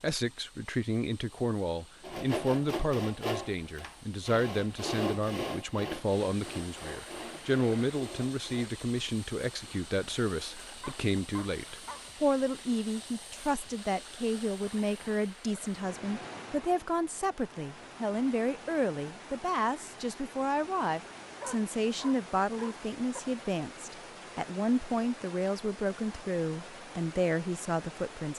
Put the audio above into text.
Essex, retreating into Cornwall, informed the Parliament of his danger, and desired them to send an army which might fall on the king's rear. General Middleton received a commission to execute that service, but came too late. Poor little Evie, he trusted that Cahill would make her a decent husband, but they have gone separately. Helen very early, the Baths just before I arrived. Sensation of bodily faintness he advanced. At one point the rails were broken through, and there he saw the footprints